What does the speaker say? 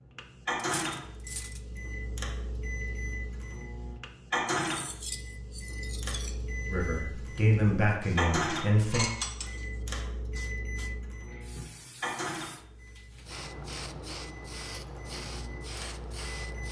River gave them back again. Anything?